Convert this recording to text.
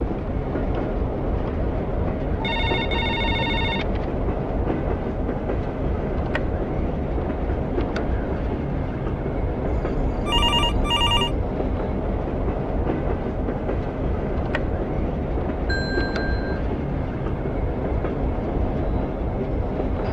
(no speech)